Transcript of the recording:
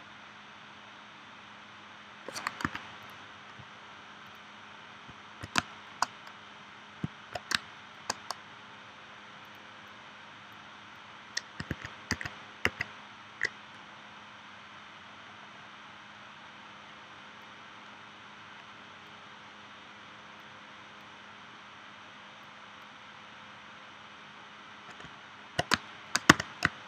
(no speech)